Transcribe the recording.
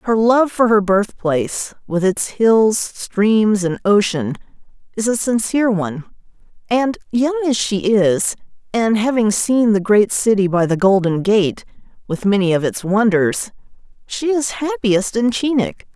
Her love for her birthplace, with its hills, streams, and ocean, is a sincere one. And young as she is, and having seen the great city by the Golden Gate, with many of its wonders, she is happiest in Chinook.